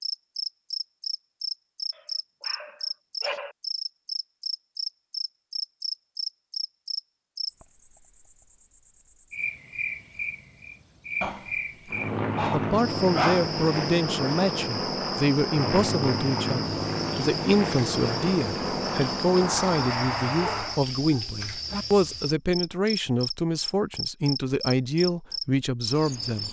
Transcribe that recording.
Apart from their providential matching, they were impossible to each other. The infancy of Dia had coincided with the youth of Gwynplaine. It was the penetration of two misfortunes into the ideal which absorbed them.